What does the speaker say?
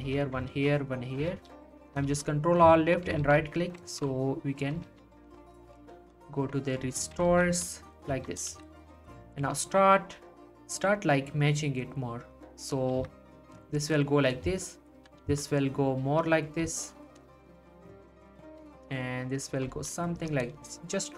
here, one here, one here. I'm just Control Alt left and right click, so we can go to the restores like this. And now start like matching it more. So this will go like this, this will go more like this, and this will go something like this. Just